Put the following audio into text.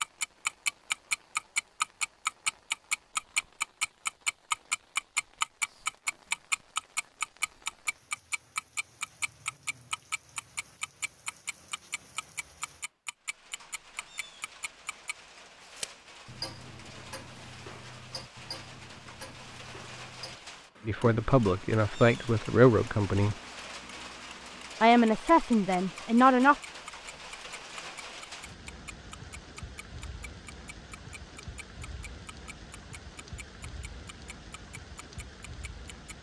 Before the public in a fight with the railroad company. I am an assassin then, and not enough.